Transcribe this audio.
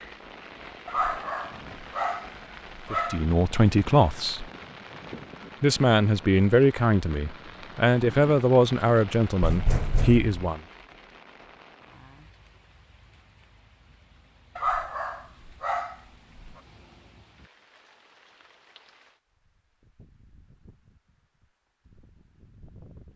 15 or 20 cloths. This man has been very kind to me, and if ever there was an Arab gentleman, he is one.